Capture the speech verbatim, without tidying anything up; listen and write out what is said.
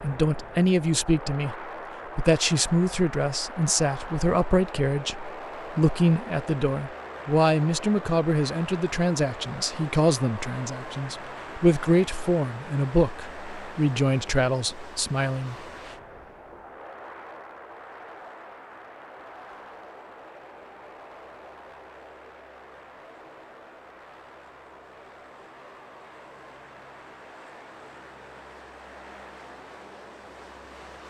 and don't any of you speak to me." With that she smoothed her dress and sat with her upright carriage, looking at the door. "Why, Mister Micawber has entered the transactions," he calls them transactions, "with great form in a book," rejoined Traddles, smiling.